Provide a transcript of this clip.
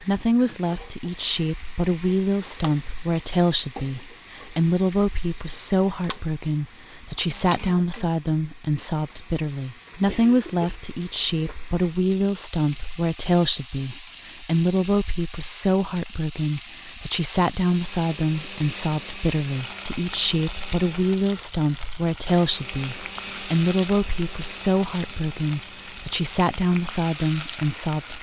Nothing was left to each sheep but a wee little stump where a tail should be, and Little Bo Peep was so heartbroken that she sat down beside them and sobbed bitterly. Nothing was left to each sheep but a wee little stump where a tail should be, and Little Bo Peep was so heartbroken that she sat down beside them and sobbed bitterly. To each sheep but a wee little stump where a tail should be, and Little Bo Peep was so heartbroken that she sat down beside them and sobbed